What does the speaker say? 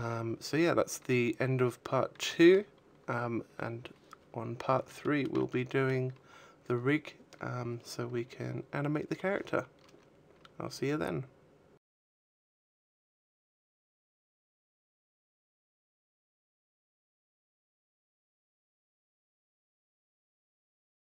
So yeah, that's the end of part 2, and on part 3 we'll be doing the rig, so we can animate the character. I'll see you then.